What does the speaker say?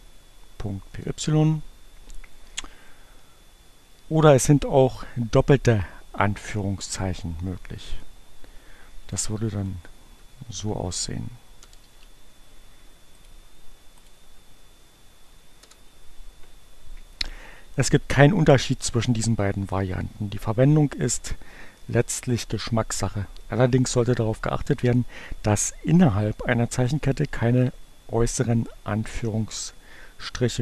Oder es sind auch doppelte Anführungszeichen möglich. Das würde dann so aussehen. Es gibt keinen Unterschied zwischen diesen beiden Varianten. Die Verwendung ist letztlich Geschmackssache. Allerdings sollte darauf geachtet werden, dass innerhalb einer Zeichenkette keine äußeren Anführungsstriche